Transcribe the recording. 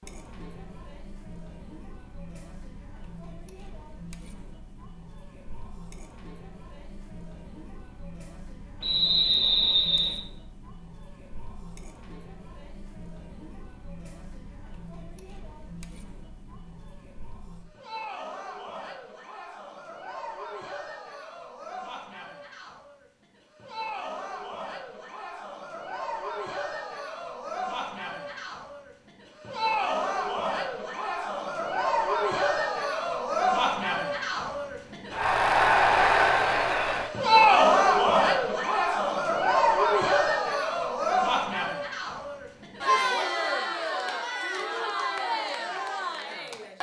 (no speech)